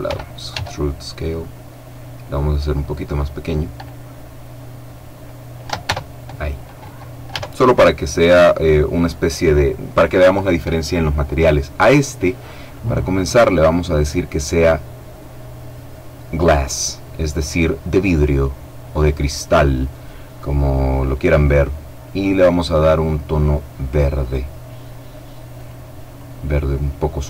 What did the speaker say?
lados. Truth Scale lo vamos a hacer un poquito más pequeño. Ahí. Solo para que sea una especie de... para que veamos la diferencia en los materiales. A este, para comenzar, le vamos a decir que sea glass, es decir, de vidrio o de cristal, como lo quieran ver. Y le vamos a dar un tono verde. Verde un poco